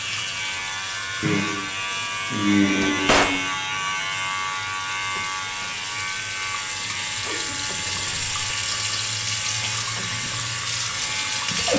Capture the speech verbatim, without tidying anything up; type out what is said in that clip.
Sim. E